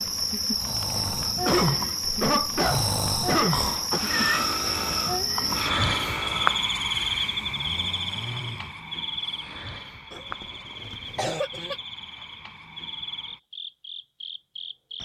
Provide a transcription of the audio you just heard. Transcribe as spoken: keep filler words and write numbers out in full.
(no speech)